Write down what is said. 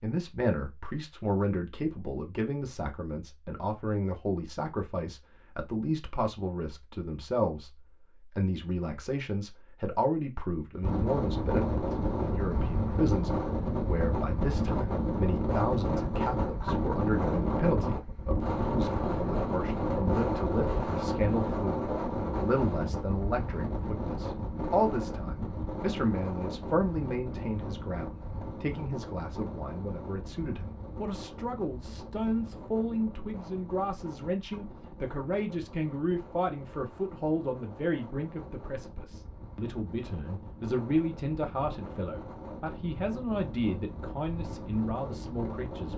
In this manner, priests were rendered capable of giving the sacraments and offering the holy sacrifice at the least possible risk to themselves, and these relaxations had already proved of enormous benefit in European prisons, where by this time many thousands of Catholics were undergoing the penalty of reclusive public worship from lip to lip as scandal flew with little less than electric quickness. All this time, Mr. Manlius firmly maintained his ground, taking his glass of wine whenever it suited him. What a struggle! Stones falling, twigs and grasses wrenching, the courageous kangaroo fighting for a foothold on the very brink of the precipice. Little Bittern is a really tender-hearted fellow, but he has an idea that kindness in rather small creatures